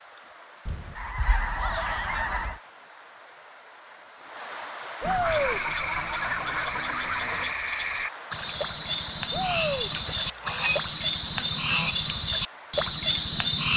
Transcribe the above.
(no speech)